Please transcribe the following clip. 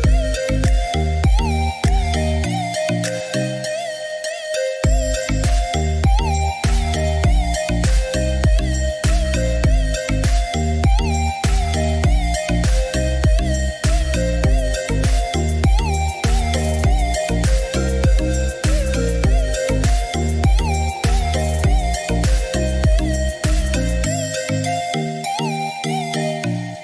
(no speech)